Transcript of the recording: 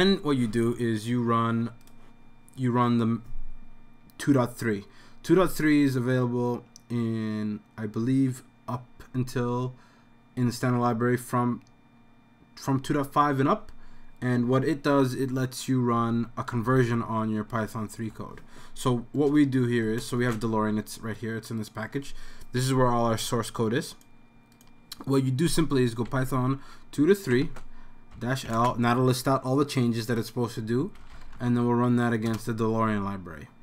And what you do is you run the 2.3. 2.3 is available in, I believe, up until in the standard library from 2.5 and up. And what it does, it lets you run a conversion on your Python 3 code. So what we do here is, so we have DeLorean, it's right here, it's in this package. This is where all our source code is. What you do simply is go Python 2.3-L, and that'll list out all the changes that it's supposed to do, and then we'll run that against the DeLorean library.